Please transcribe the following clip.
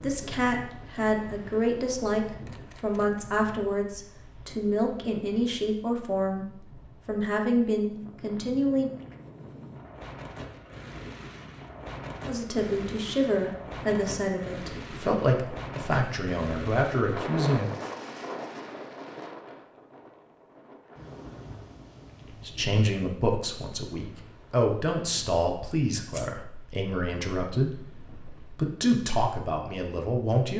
This cat had a great dislike, for months afterwards, to milk in any shape or form, from having been continually positively to shiver at the sight of it. Felt like a factory owner who, after accusing is changing the books once a week. Oh, don't stall, please, Clara, Amory interrupted. But do talk about me a little, won't you?